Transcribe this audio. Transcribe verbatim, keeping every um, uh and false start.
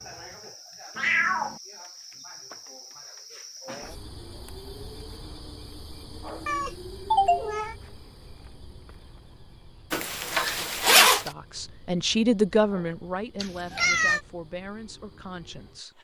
And cheated the government right and left without forbearance or conscience.